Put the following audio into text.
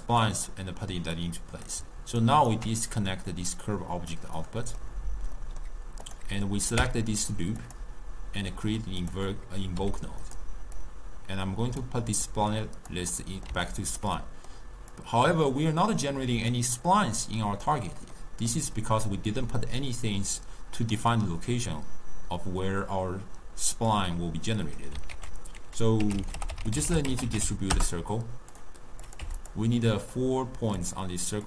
once and putting that into place. So now we disconnect this curve object output, and we select this loop and create an invoke node. And I'm going to put this spline list back to spline. However, we are not generating any splines in our target. This is because we didn't put anything to define the location of where our spline will be generated. So we just need to distribute the circle. We need 4 points on this circle